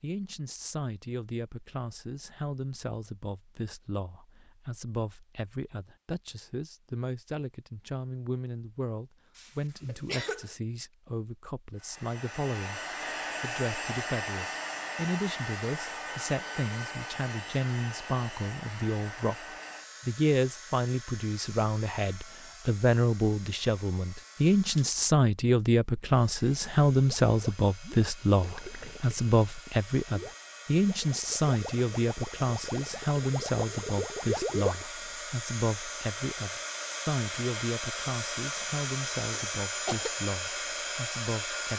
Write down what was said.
The ancient society of the upper classes held themselves above this law, as above every other. Duchesses, the most delicate and charming women in the world, went into ecstasies over couplets like the following, addressed to the Federal. In addition to this, he said things which had the genuine sparkle of the old rock. The years finally produce around the head a venerable dishevelment. The ancient society of the upper classes held themselves above this law, as above every other. The ancient society of the upper classes held themselves above this law, as above every other. Society of the upper classes held themselves above this law, as above every